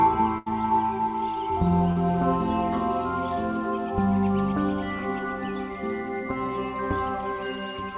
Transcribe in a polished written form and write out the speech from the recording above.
(no speech)